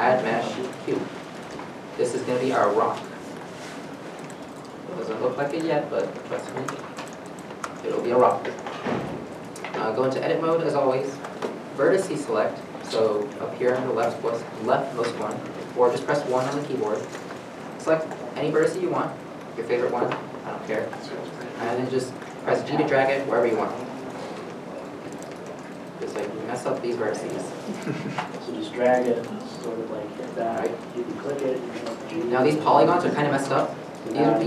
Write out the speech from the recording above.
add mesh cube. This is going to be our rock. It doesn't look like it yet, but trust me, it'll be a rock. Go into edit mode as always. Vertice select, so up here in the leftmost one, or just press 1 on the keyboard. Select any vertex you want, your favorite one, I don't care. And then just press G to drag it wherever you want. Just like you mess up these vertices. So just drag it and sort of like hit that. Right. You can click it. Now these polygons are kind of messed up.